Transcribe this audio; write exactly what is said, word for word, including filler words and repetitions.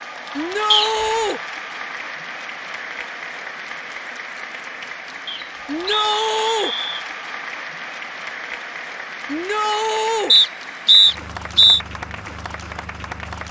No! No! No!